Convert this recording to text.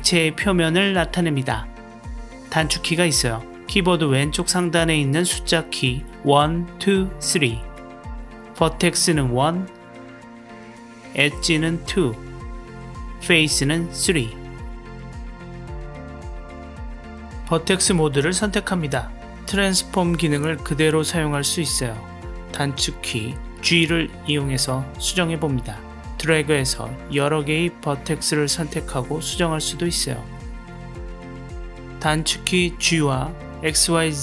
액체의 표면을 나타냅니다. 단축키가 있어요. 키보드 왼쪽 상단에 있는 숫자 키 1, 2, 3. 버텍스는 1, 엣지는 2, 페이스는 3. 버텍스 모드를 선택합니다. 트랜스폼 기능을 그대로 사용할 수 있어요. 단축키 G를 이용해서 수정해봅니다. 드래그해서 여러 개의 버텍스를 선택하고 수정할 수도 있어요. 단축키 G와 XYZ